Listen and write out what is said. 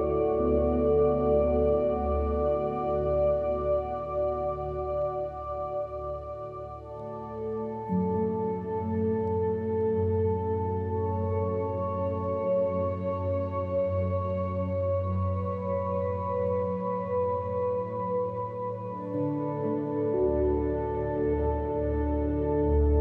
(no speech)